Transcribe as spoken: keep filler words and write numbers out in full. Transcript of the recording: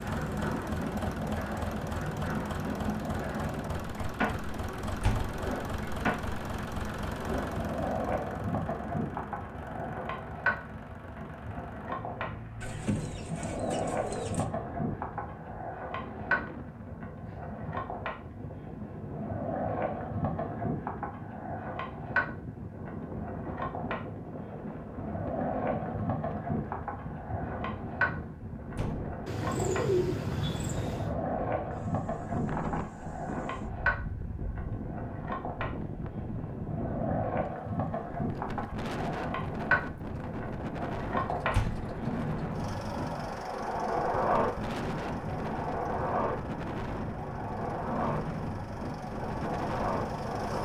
(no speech)